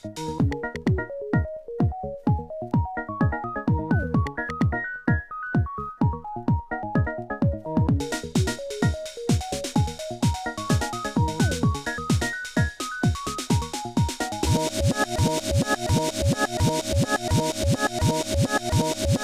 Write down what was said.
(no speech)